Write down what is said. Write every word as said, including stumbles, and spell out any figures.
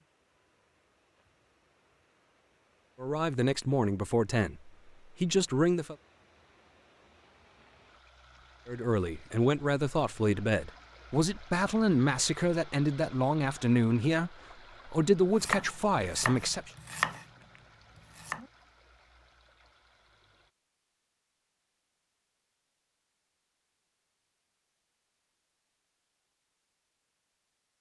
Arrive the next morning before ten. He'd just ring the phone early and went rather thoughtfully to bed. Was it battle and massacre that ended that long afternoon here? Or did the woods catch fire, some exception?